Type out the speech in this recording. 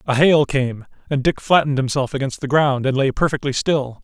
A hail came, and Dick flattened himself against the ground and lay perfectly still.